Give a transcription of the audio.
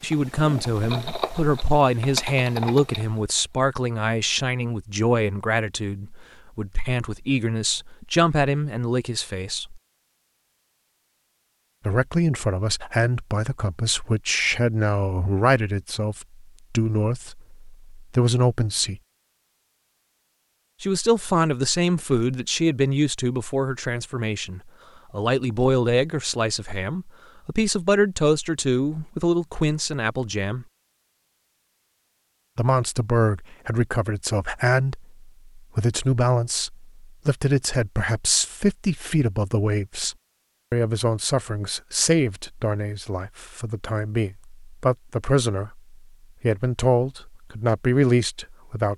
She would come to him, put her paw in his hand and look at him with sparkling eyes shining with joy and gratitude, would pant with eagerness, jump at him, and lick his face. Directly in front of us, and by the compass, which had now righted itself due north, there was an open sea. She was still fond of the same food that she had been used to before her transformation, a lightly boiled egg or slice of ham, a piece of buttered toast or two, with a little quince and apple jam. The monster berg had recovered itself, and, with its new balance, lifted its head perhaps 50 feet above the waves. Of his own sufferings saved Darnay's life for the time being, but the prisoner, he had been told, could not be released without